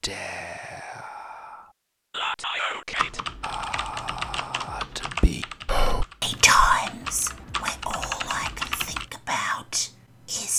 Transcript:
Der Times where all I can think about is